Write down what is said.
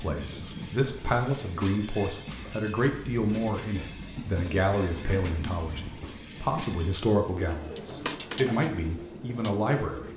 place. This palace of green porcelain had a great deal more in it than a gallery of paleontology, possibly historical galleries. It might be even a library.